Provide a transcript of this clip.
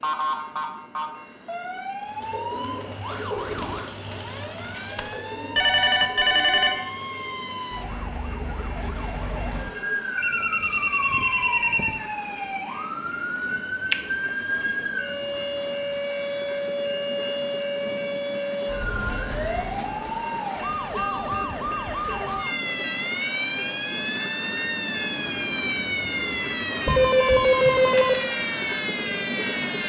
(no speech)